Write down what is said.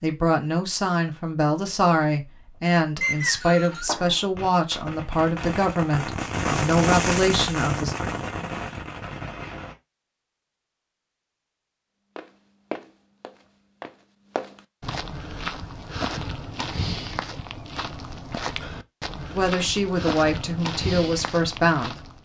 They brought no sign from Baldassare, and, in spite of special watch on the part of the government, no revelation of his... whether she were the wife to whom Tito was first bound.